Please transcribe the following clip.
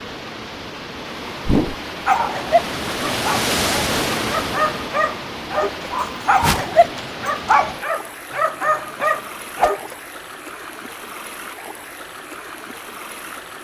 (no speech)